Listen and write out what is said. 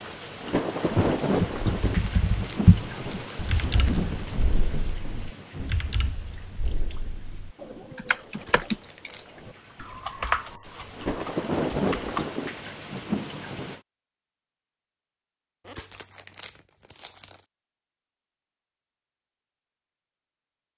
(no speech)